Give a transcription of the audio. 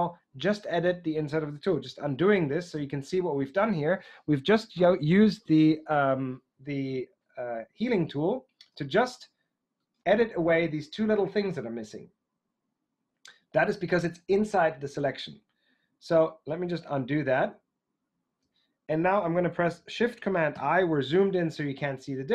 just edit the inside of the tool. Just undoing this so you can see what we've done here. We've just used the healing tool to just edit away these two little things that are missing. That is because it's inside the selection. So let me just undo that. And now I'm going to press Shift-Command-I. We're zoomed in so you can't see the difference.